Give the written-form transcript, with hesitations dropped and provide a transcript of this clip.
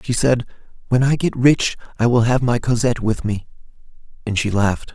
She said, "When I get rich, I will have my Cosette with me." And she laughed.